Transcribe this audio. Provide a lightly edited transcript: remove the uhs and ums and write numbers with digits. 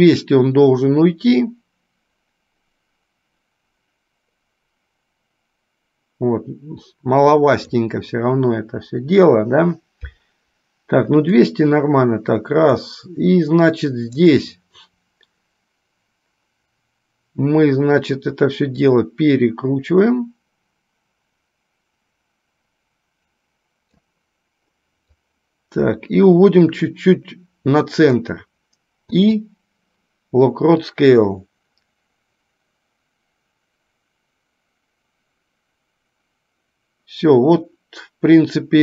200 он должен уйти. Вот, маловастенько все равно это все дело, да. Так, ну 200 нормально, так, раз. И, значит, здесь мы, значит, это все дело перекручиваем. Так, и уводим чуть-чуть на центр. И Lock-Rod Scale. Все, вот, в принципе,